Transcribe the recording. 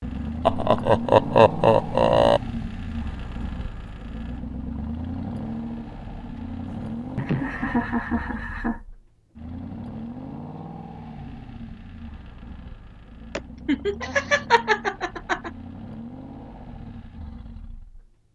(no speech)